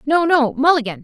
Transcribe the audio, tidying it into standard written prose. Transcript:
No, Mulligan.